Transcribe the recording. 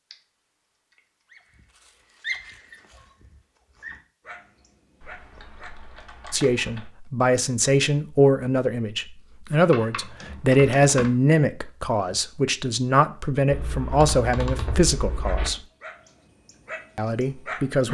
By a sensation or another image. In other words, that it has a mnemic cause, which does not prevent it from also having a physical cause. Because